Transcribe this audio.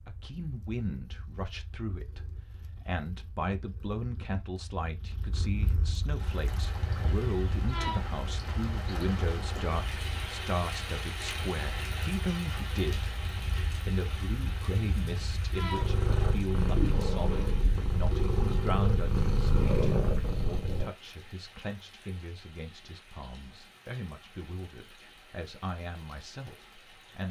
A keen wind rushed through it, and by the blown candle's light he could see snowflakes whirled into the house through the window's dark, star-studded square. Even he did, in a blue-grey mist in which he could feel nothing solid, not even the ground under his feet, or the touch of his clenched fingers against his palms, very much bewildered, as I am myself, and